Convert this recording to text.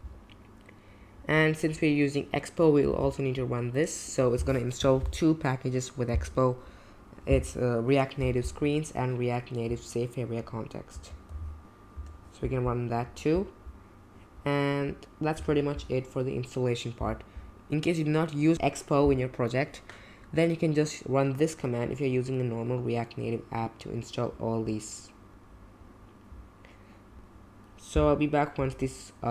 And since we're using Expo, we'll also need to run this. So it's going to install 2 packages with Expo. It's React Native Screens and React Native Safe Area Context. So we can run that too. And that's pretty much it for the installation part. In case you do not use Expo in your project, then you can just run this command if you're using a normal React Native app to install all these. So I'll be back once this